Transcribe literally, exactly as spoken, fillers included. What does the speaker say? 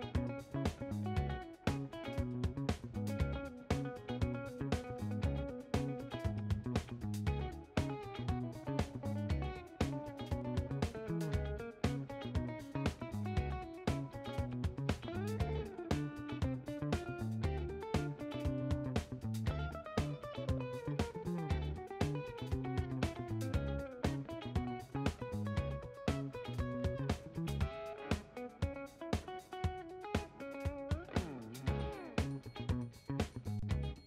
(no speech)